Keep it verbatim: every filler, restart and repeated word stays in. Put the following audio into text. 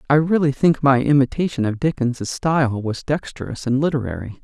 I really think my imitation of Dickens's style was dexterous and literary.